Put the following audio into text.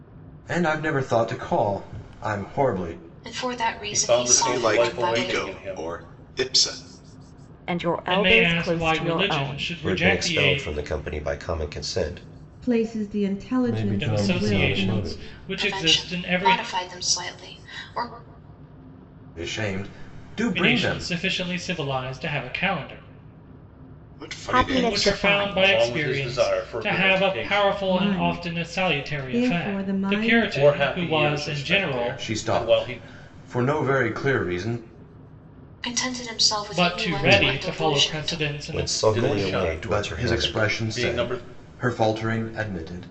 And I've never thought to call. I'm horribly... And for that reason he saw like ego or IPSA. And your elders close to your own. We're being expelled from the company by common consent. Places the intelligence and associations which exist in every... Modify them slightly, or... Ashamed. Do bring them. Sufficiently civilized to have a calendar. Which are found by experience to have a powerful and often a salutary effect. The Puritan, who was, in general... She stopped, for no very clear reason, contented himself with but too ready to follow precedents and sulkily away towards her his expression said, her faltering admitted.